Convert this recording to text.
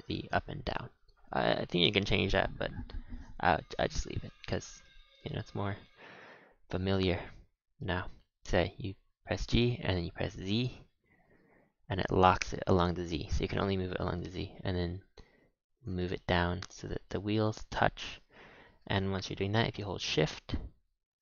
the up and down. I think you can change that, but I just leave it because it's more familiar. Now, say you press G and then you press Z, and it locks it along the Z. So you can only move it along the Z, and then move it down so that the wheels touch. And once you're doing that, if you hold Shift,